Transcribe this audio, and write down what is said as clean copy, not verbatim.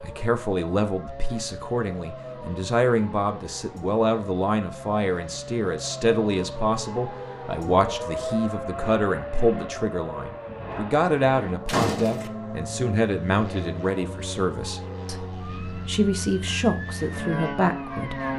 I carefully leveled the piece accordingly, and desiring Bob to sit well out of the line of fire and steer as steadily as possible, I watched the heave of the cutter and pulled the trigger line. We got it out and upon deck, and soon had it mounted and ready for service. She received shocks that threw her backward,